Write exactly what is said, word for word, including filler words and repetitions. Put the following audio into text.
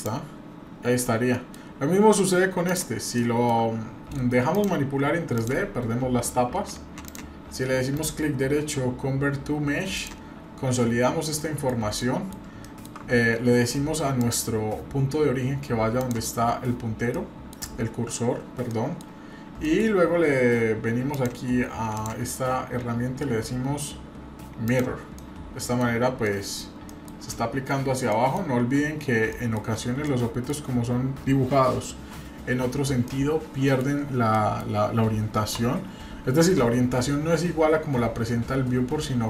¿Está? Ahí estaría. Lo mismo sucede con este. Si lo dejamos manipular en tres D, perdemos las tapas. Si le decimos clic derecho, Convert to Mesh, consolidamos esta información. Eh, le decimos a nuestro punto de origen que vaya donde está el puntero, el cursor, perdón. Y luego le venimos aquí a esta herramienta y le decimos Mirror. De esta manera pues se está aplicando hacia abajo. No olviden que en ocasiones los objetos, como son dibujados en otro sentido, pierden la, la, la orientación. Es decir, la orientación no es igual a como la presenta el viewport, sino